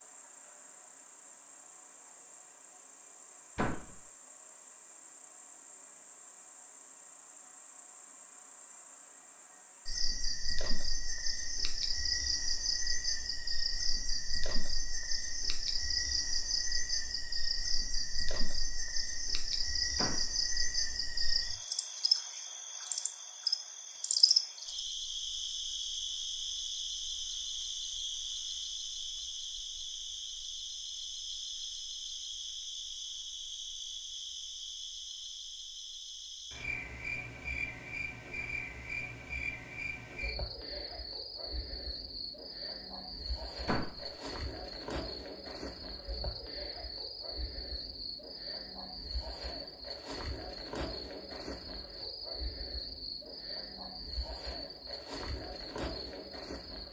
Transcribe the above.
(no speech)